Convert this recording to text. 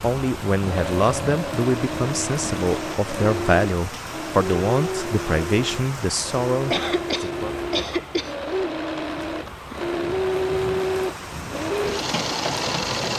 Only when we have lost them do we become sensible of their value, for the want, the privation, the sorrow,